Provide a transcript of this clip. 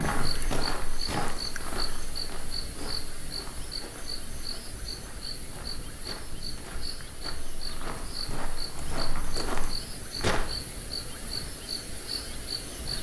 (no speech)